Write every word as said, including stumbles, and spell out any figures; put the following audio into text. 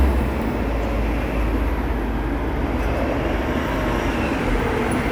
(no speech)